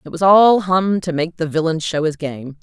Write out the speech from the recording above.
It was all hummed to make the villain show his game.